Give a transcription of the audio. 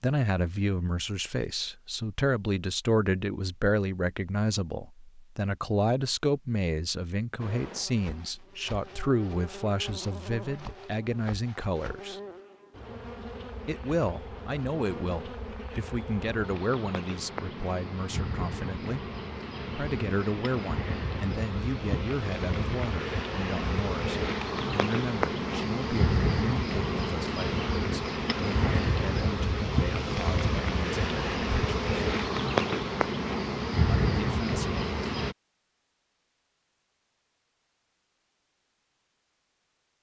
Then I had a view of Mercer's face, so terribly distorted it was barely recognizable. Then a kaleidoscope maze of inchoate scenes shot through with flashes of vivid, agonizing colors. "It will. I know it will. If we can get her to wear one of these," replied Mercer confidently. "Try to get her to wear one, and then you get your head out of water, and not yours. And remember, she won't be able to communicate with us by words. We'll have to get her to convey our thoughts by means of mental pictures." Utterly fascinating.